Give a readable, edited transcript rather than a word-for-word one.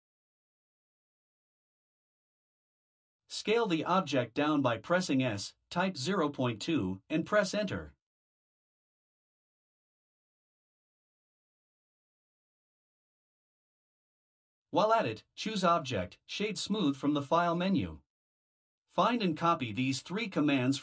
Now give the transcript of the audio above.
Scale the object down by pressing S, type 0.2, and press Enter. While at it, choose Object, Shade Smooth from the File menu. Find and copy these 3 commands